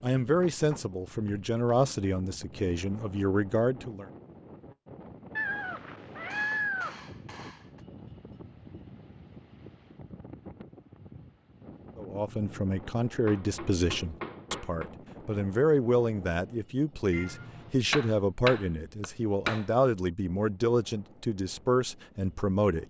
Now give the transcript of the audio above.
I am very sensible from your generosity on this occasion of your regard to learning. So often from a contrary disposition part, but am very willing that, if you please, he should have a part in it, as he will undoubtedly be more diligent to disperse and promote it,